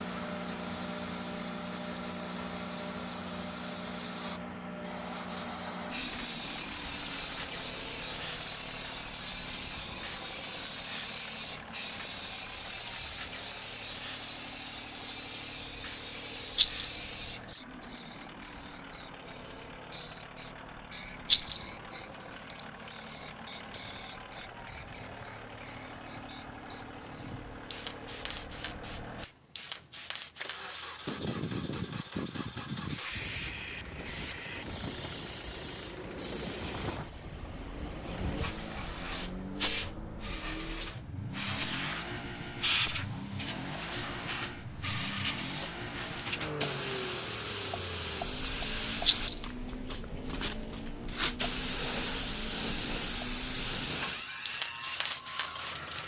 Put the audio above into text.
(no speech)